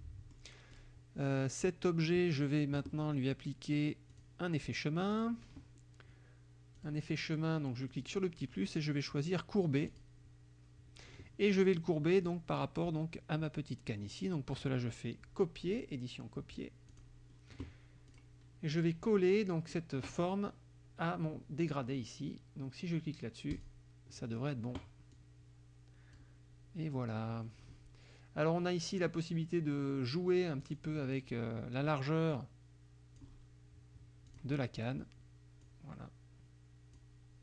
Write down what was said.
Cet objet, je vais maintenant lui appliquer un effet chemin. Un effet chemin, donc je clique sur le petit plus et je vais choisir courber. Et je vais le courber donc par rapport donc à ma petite canne ici. Donc pour cela, je fais copier, édition copier. Et je vais coller donc cette forme à mon dégradé ici. Donc si je clique là-dessus, ça devrait être bon. Et voilà. Alors on a ici la possibilité de jouer un petit peu avec la largeur de la canne. Voilà.